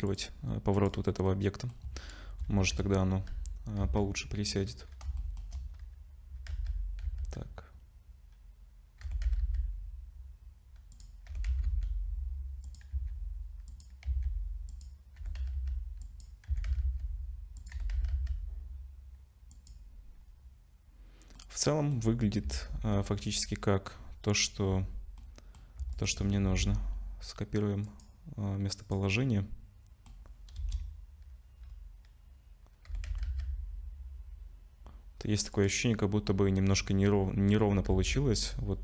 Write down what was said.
поворот вот этого объекта. Может, тогда оно получше присядет. Так. В целом выглядит фактически как то, что мне нужно. Скопируем местоположение. Есть такое ощущение, как будто бы немножко неровно получилось. Вот